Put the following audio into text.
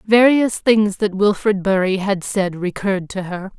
Various things that Wilfrid Bury had said recurred to her.